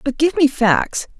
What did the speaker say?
But give me facts.